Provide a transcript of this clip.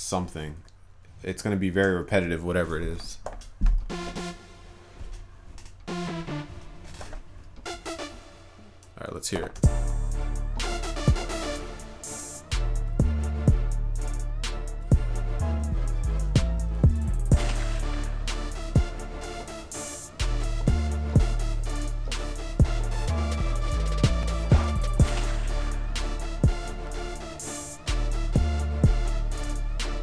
something. It's going to be very repetitive, whatever it is. Alright, let's hear it.